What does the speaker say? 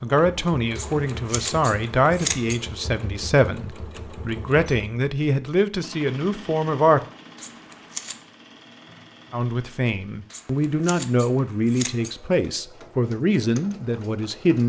Margaritone, according to Vasari, died at the age of 77, regretting that he had lived to see a new form of art crowned with fame. We do not know what really takes place, for the reason that what is hidden